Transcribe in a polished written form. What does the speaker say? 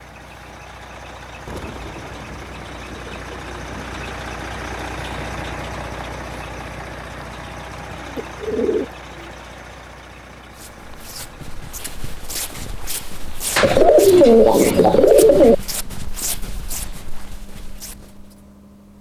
(no speech)